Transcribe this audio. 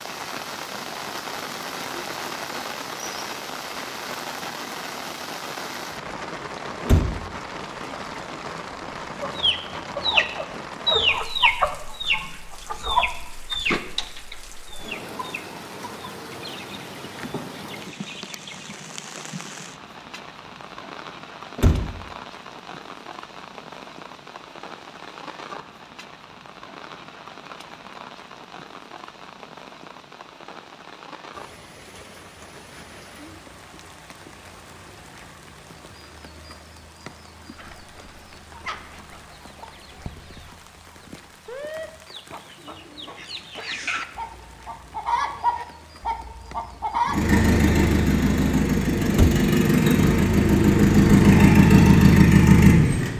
(no speech)